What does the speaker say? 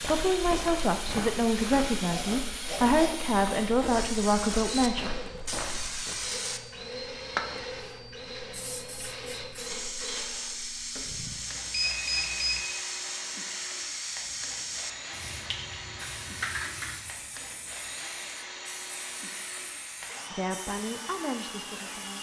Propping myself up so that no one could recognize me, I hired a cab and drove out to the Rockerbilt mansion. There, Bunny, I'll manage this little thing.